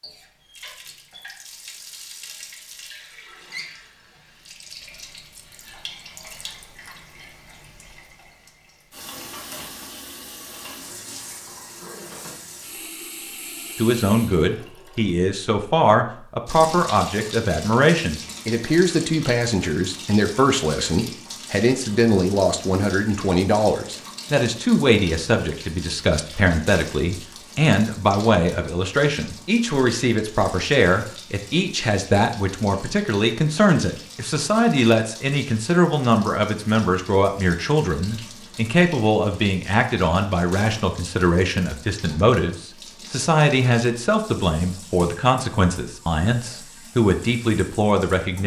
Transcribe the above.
To his own good, he is, so far, a proper object of admiration. It appears the two passengers, in their first lesson, had incidentally lost $120. That is too weighty a subject to be discussed parenthetically and by way of illustration. Each will receive its proper share if each has that which more particularly concerns it. If society lets any considerable number of its members grow up mere children, incapable of being acted on by rational consideration of distant motives, society has itself to blame for the consequences. Science, who would deeply deplore the recognition